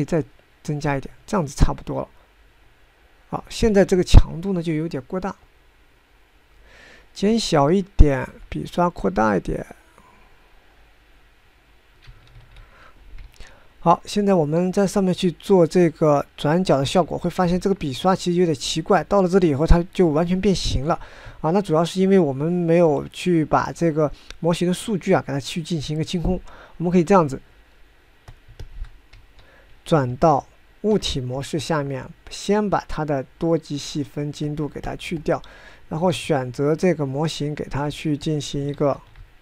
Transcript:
再增加一点，这样子差不多了。好，现在这个强度呢就有点过大，减小一点，笔刷扩大一点。好，现在我们在上面去做这个转角的效果，会发现这个笔刷其实有点奇怪，到了这里以后它就完全变形了啊。那主要是因为我们没有去把这个模型的数据啊给它去进行一个清空。我们可以这样子转到物体模式下面，先把它的多级细分精度给它去掉，然后选择这个模型给它去进行一个